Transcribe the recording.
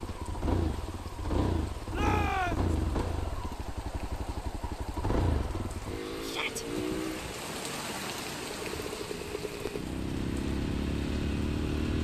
(no speech)